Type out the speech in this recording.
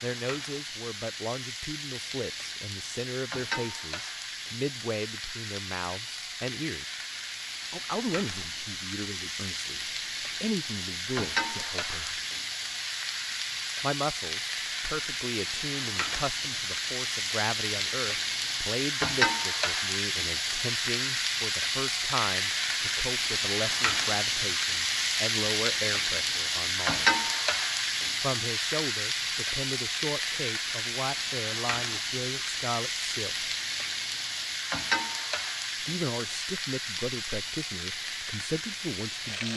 Their noses were but longitudinal slits in the center of their faces, midway between their mouths and ears. I'll do anything, he reiterated earnestly. Anything in the world to help her. My muscles, perfectly attuned and accustomed to the force of gravity on Earth, played the mischief with me in attempting, for the first time, to cope with the lesser gravitation and lower air pressure on Mars. From his shoulders depended a short cape of white hair lined with brilliant scarlet silk. Even our stiff-necked brother practitioner consented for once to be